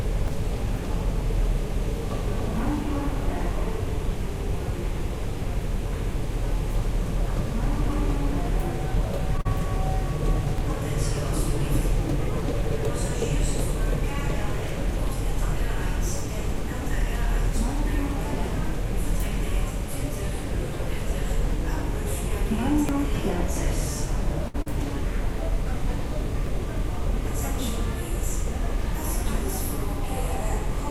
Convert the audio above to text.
(no speech)